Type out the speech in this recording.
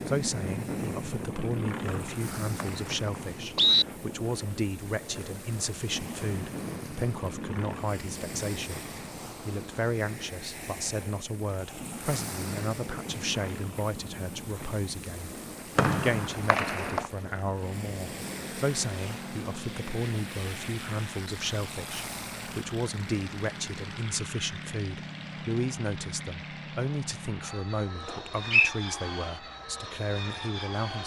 So saying, he offered the poor negro a few handfuls of shellfish, which was indeed wretched and insufficient food. Pencroff could not hide his vexation. He looked very anxious, but said not a word. Presently another patch of shade invited her to repose again. Again she meditated for an hour or more. So saying, he offered the poor negro a few handfuls of shellfish, which was indeed wretched and insufficient food. Louise noticed them, only to think for a moment what ugly trees they were, declaring that he would allow himself